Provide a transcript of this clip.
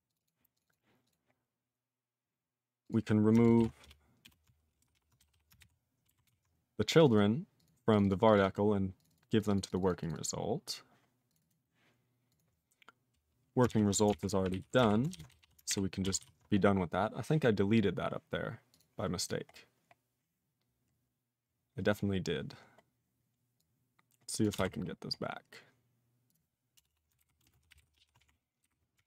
we can remove the children from the varDECL and give them to the working result. Working result is already done, so we can just be done with that. I think I deleted that up there by mistake. I definitely did. Let's see if I can get this back.